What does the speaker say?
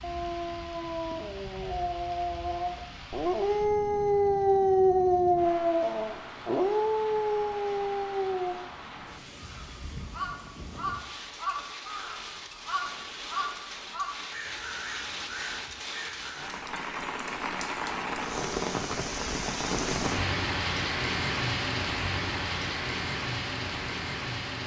(no speech)